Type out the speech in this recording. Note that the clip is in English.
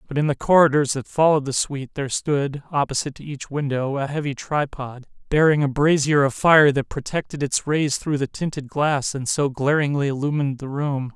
But in the corridors that followed the suite there stood, opposite to each window, a heavy tripod, bearing a brazier of fire that protected its rays through the tinted glass and so glaringly illumined the room.